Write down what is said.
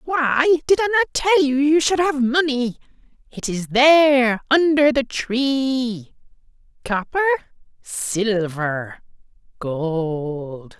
Why did I not tell you you should have money? It is there, under the tree. Copper, silver, gold.